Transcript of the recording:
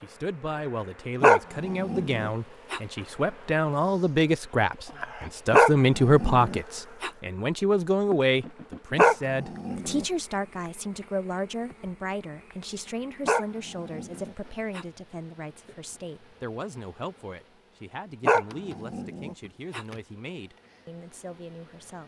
She stood by while the tailor was cutting out the gown, and she swept down all the biggest scraps and stuffed them into her pockets. And when she was going away, the prince said, The teacher's dark eyes seemed to grow larger and brighter, and she strained her slender shoulders as if preparing to defend the rights of her state. There was no help for it. She had to give him leave lest the king should hear the noise he made. And Sylvia knew herself.